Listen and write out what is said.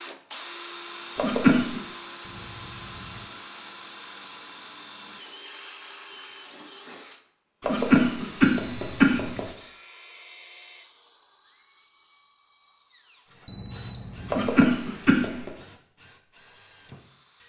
(no speech)